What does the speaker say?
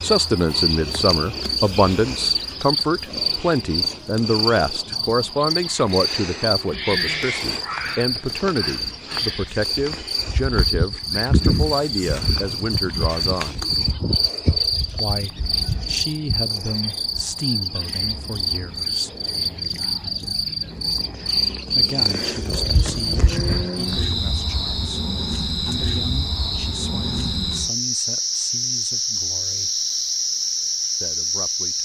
sustenance in midsummer, abundance, comfort, plenty, and the rest, corresponding somewhat to the Catholic Corpus Christi, and paternity, the protective, generative, masterful idea as winter draws on. Why, she had been steamboating for years. Again, she was besieged by eager questions, and again she swam in sunset seas of glory. Said abruptly to